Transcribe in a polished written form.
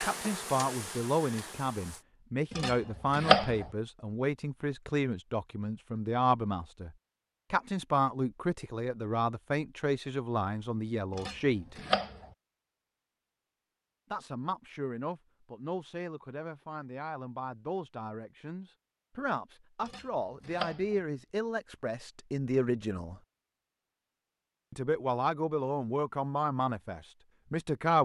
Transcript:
Captain Spark was below in his cabin, making out the final papers and waiting for his clearance documents from the harbour master. Captain Spark looked critically at the rather faint traces of lines on the yellow sheet. "That's a map sure enough, but no sailor could ever find the island by those directions." "Perhaps, after all, the idea is ill expressed in the original." "A bit while I go below and work on my manifest. Mr. Carr